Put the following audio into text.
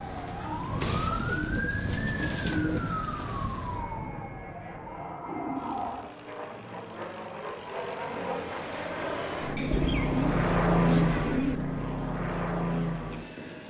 (no speech)